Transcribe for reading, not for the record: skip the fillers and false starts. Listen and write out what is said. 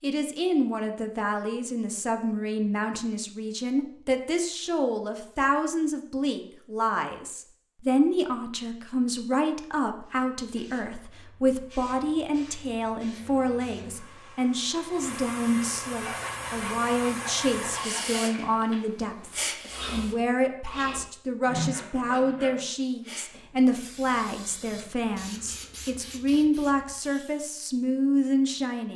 It is in one of the valleys in the submarine mountainous region that this shoal of thousands of bleak lies. Then the otter comes right up out of the earth, with body and tail and 4 legs, and shuffles down the slope. A wild chase was going on in the depths, and where it passed the rushes bowed their sheaves, and the flags their fans, its green-black surface smooth and shining.